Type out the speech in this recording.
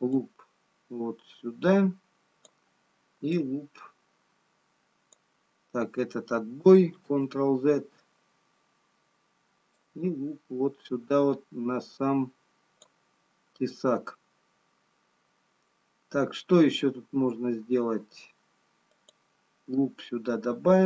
луп вот сюда и луп. Так, этот отбой, Ctrl-Z. И луп вот сюда вот на сам тесак. Так, что еще тут можно сделать? Луп сюда добавим.